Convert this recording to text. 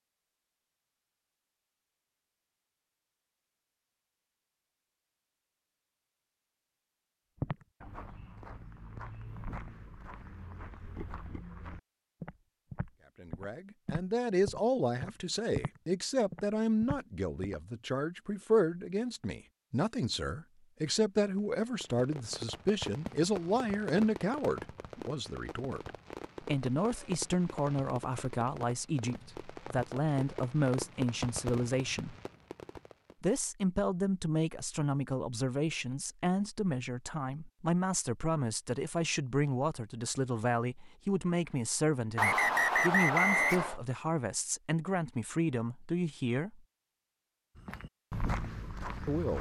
Captain Gregg, and that is all I have to say, except that I am not guilty of the charge preferred against me. Nothing, sir, except that whoever started the suspicion is a liar and a coward, was the retort. In the northeastern corner of Africa lies Egypt, that land of most ancient civilization. This impelled them to make astronomical observations and to measure time. My master promised that if I should bring water to this little valley, he would make me a servant in it, give me 1/5 of the harvests, and grant me freedom. Do you hear? I will,